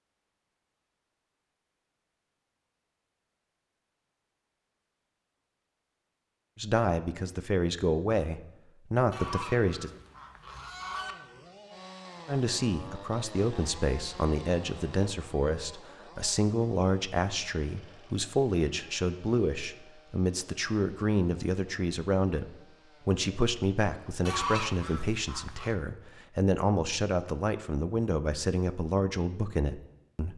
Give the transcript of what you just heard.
Die because the fairies go away, not that the fairies Trying to see, across the open space on the edge of the denser forest, a single large ash tree whose foliage showed bluish amidst the truer green of the other trees around it. When she pushed me back with an expression of impatience and terror, and then almost shut out the light from the window by setting up a large old book in it.